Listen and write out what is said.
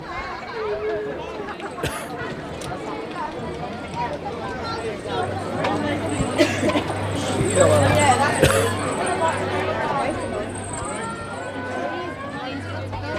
(no speech)